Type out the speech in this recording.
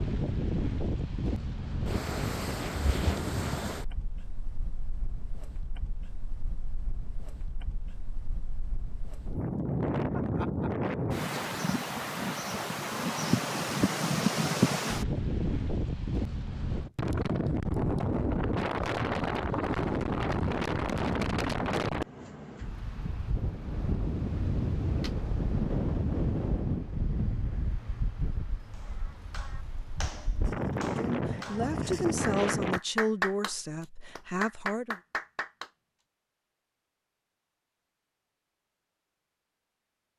Left to themselves on the chill doorstep, half-hearted.